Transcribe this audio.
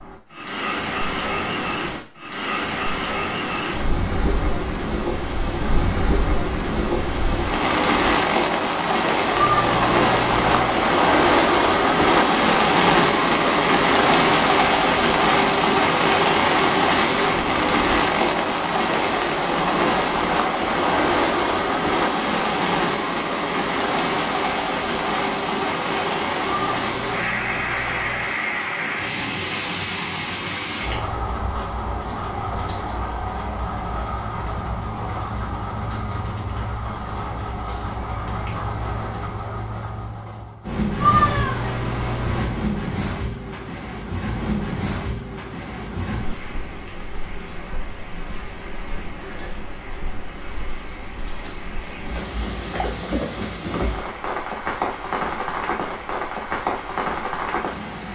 (no speech)